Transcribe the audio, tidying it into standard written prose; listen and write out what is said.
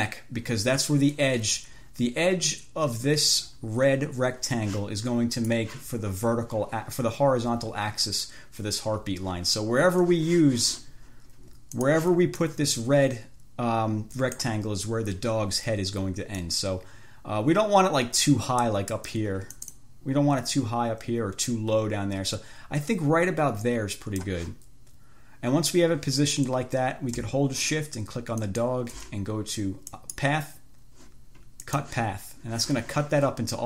because that's where the edge of this red rectangle is going to make for the horizontal axis for this heartbeat line. So wherever we put this red rectangle is where the dog's head is going to end. So we don't want it like too high, like up here. We don't want it too high up here or too low down there. So I think right about there is pretty good. And once we have it positioned like that, we could hold Shift and click on the dog and go to Path, Cut Path. And that's going to cut that up into all